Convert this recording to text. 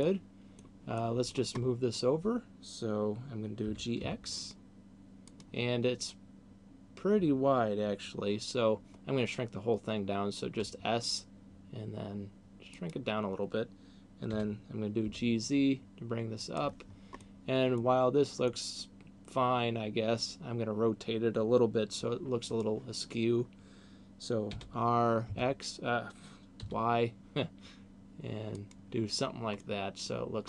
Good. Let's just move this over. So I'm going to do a GX, and it's pretty wide actually, so I'm going to shrink the whole thing down, so just S and then shrink it down a little bit, and then I'm going to do GZ to bring this up, and while this looks fine, I guess, I'm going to rotate it a little bit so it looks a little askew. So Y and do something like that so it looks